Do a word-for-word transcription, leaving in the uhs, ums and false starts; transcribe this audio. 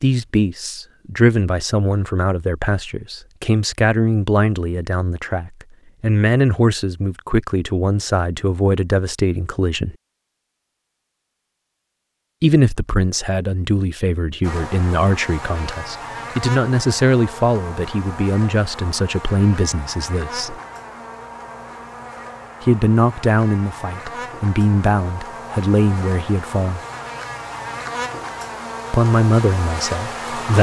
These beasts, driven by someone from out of their pastures, came scattering blindly adown the track, and men and horses moved quickly to one side to avoid a devastating collision. Even if the prince had unduly favored Hubert in the archery contest, it did not necessarily follow that he would be unjust in such a plain business as this. He had been knocked down in the fight, and being bound, had lain where he had fallen. Upon my mother and myself,